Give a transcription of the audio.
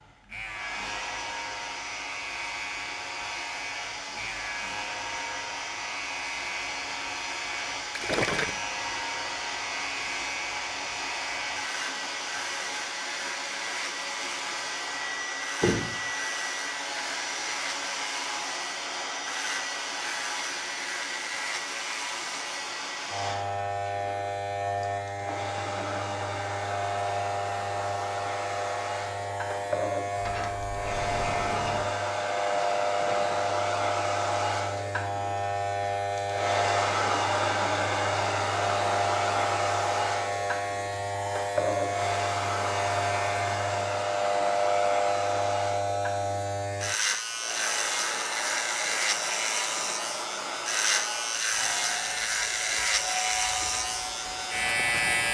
(no speech)